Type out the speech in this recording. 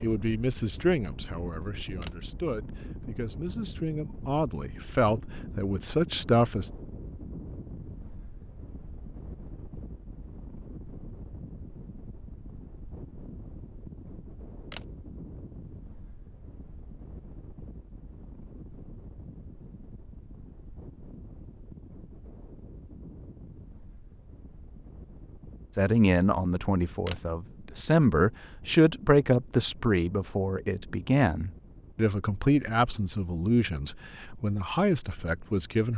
It would be Mrs. Stringham's, however, she understood, because Mrs. Stringham oddly felt that with such stuff as setting in on the 24th of December should break up the spree before it began. Of a complete absence of illusions, when the highest effect was given